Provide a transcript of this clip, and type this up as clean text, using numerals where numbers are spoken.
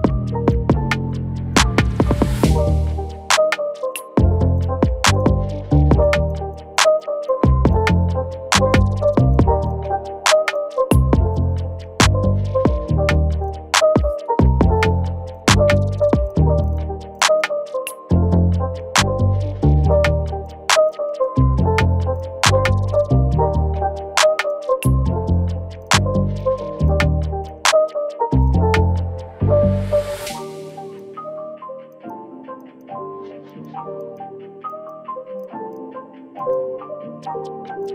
(no speech)